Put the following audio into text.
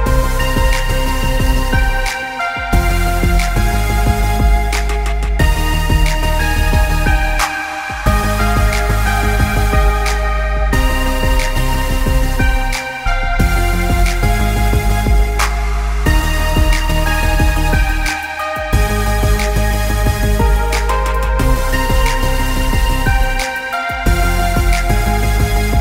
(no speech)